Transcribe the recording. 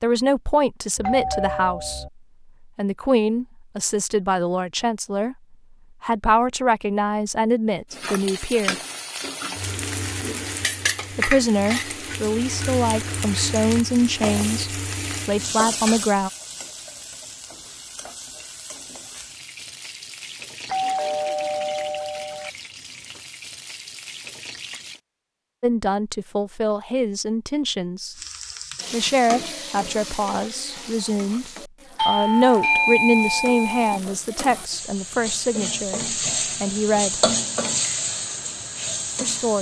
there was no point to submit to the House, and the Queen, assisted by the Lord Chancellor, had power to recognize and admit the new peer. The prisoner, released alike from stones and chains, lay flat on the ground. Been done to fulfill his intentions. The sheriff, after a pause, resumed, a note written in the same hand as the text and the first signature, and he read, "Restored.